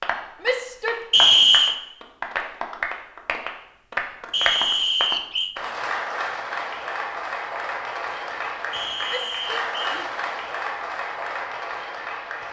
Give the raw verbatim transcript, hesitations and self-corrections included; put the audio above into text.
Mister